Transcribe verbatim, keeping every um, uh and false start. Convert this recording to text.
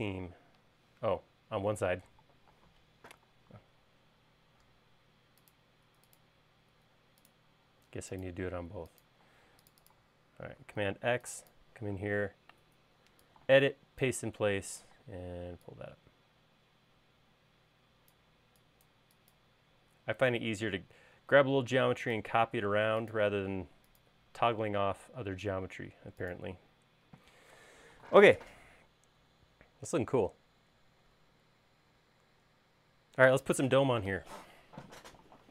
team. Oh, on one side. Guess I need to do it on both. All right, Command X, come in here, edit, paste in place, and pull that up. I find it easier to grab a little geometry and copy it around rather than toggling off other geometry, apparently. Okay, that's looking cool. All right, let's put some dome on here.